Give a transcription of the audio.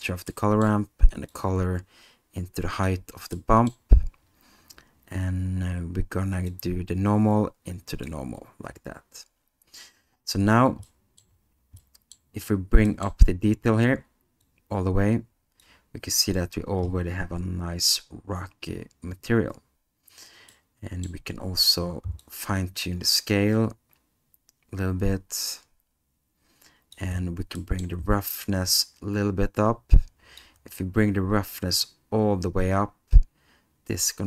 turn off the color ramp and the color into the height of the bump, and we're gonna do the normal into the normal like that. So now if we bring up the detail here all the way, we can see that we already have a nice rocky material. And we can also fine-tune the scale a little bit, and we can bring the roughness a little bit up. If we bring the roughness all the way up, this is going